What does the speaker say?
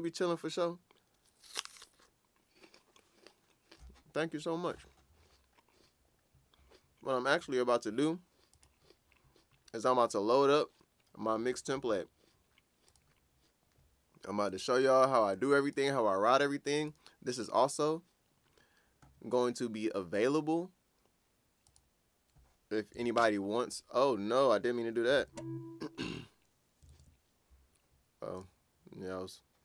Be chilling for sure. Thank you so much. What I'm actually about to do is I'm about to load up my mix template. I'm about to show y'all how I do everything, how I route everything. This is also going to be available if anybody wants. Oh no, I didn't mean to do that. Oh, yeah, I was